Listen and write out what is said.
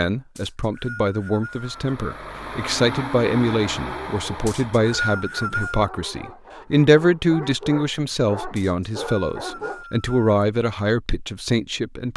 man, as prompted by the warmth of his temper, excited by emulation, or supported by his habits of hypocrisy, endeavored to distinguish himself beyond his fellows, and to arrive at a higher pitch of saintship and